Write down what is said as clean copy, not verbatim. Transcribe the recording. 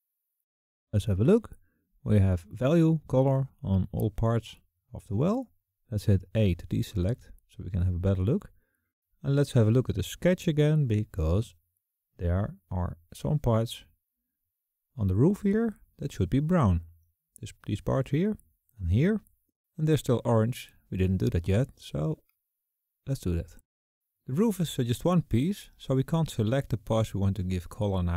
Let's have a look. We have value, color on all parts of the well. Let's hit A to deselect so we can have a better look. And let's have a look at the sketch again, because there are some parts on the roof here that should be brown. These parts here, and they're still orange. We didn't do that yet, so let's do that. The roof is just one piece, so we can't select the parts we want to give color now.